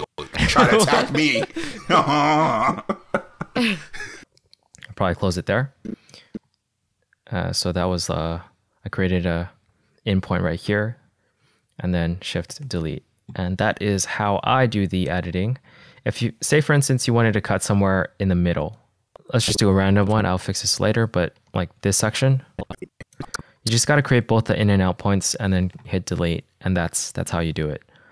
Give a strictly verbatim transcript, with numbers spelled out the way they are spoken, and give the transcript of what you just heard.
try to attack me. I'll probably close it there. Uh, so that was, uh, I created a endpoint right here and then shift delete. And that is how I do the editing. If you say, for instance, you wanted to cut somewhere in the middle, let's just do a random one. I'll fix this later, but like this section, you just got to create both the in and out points and then hit delete. And that's, that's how you do it.